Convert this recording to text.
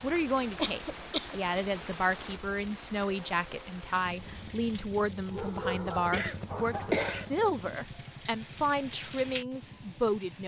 What are you going to take? He added as the barkeeper in snowy jacket and tie leaned toward them from behind the bar. Worked with silver and fine trimmings, boded no